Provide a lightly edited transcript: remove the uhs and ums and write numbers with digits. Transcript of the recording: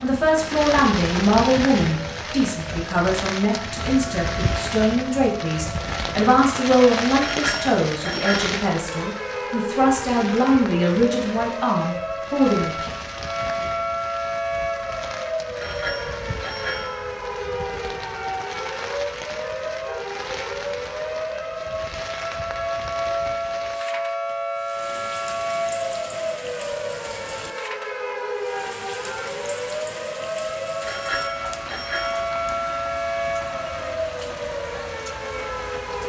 On the first-floor landing, a marble woman, decently covered from neck to instep with Estonian draperies, advanced a row of lifeless toes to the edge of the pedestal, and thrust out blindly a rigid white arm, holding it.